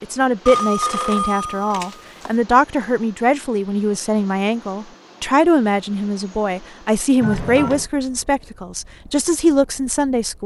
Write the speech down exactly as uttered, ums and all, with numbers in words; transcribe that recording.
It's not a bit nice to faint after all, and the doctor hurt me dreadfully when he was setting my ankle. Try to imagine him as a boy. I see him with grey whiskers and spectacles, just as he looks in Sunday school.